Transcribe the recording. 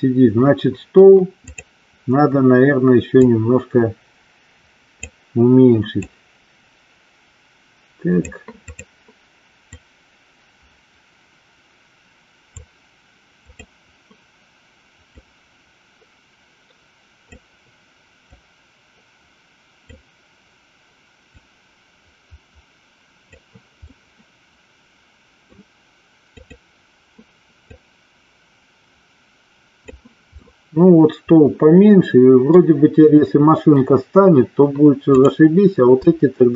сидит. Значит, стол надо, наверное, еще немножко уменьшить. Так. Ну вот стол поменьше, и вроде бы теперь, если машинка станет, то будет все зашибись, а вот эти тогда